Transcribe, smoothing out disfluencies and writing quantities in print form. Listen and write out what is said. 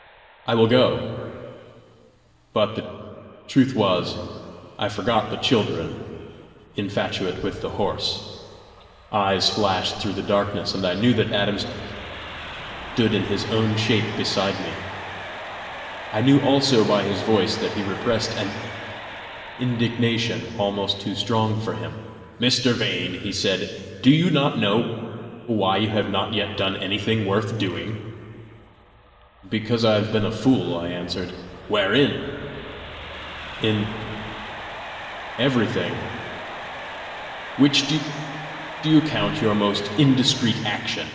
I will go. But the truth was, I forgot the children, infatuate with the horse. Eyes flashed through the darkness, and I knew that Adams stood in his own shape beside me. I knew also by his voice that he repressed an indignation almost too strong for him. "Mr. Vane," he said, "do you not know why you have not yet done anything worth doing?" "Because I have been a fool," I answered. "Wherein?" "In everything." "Which do you count your most indiscreet action?"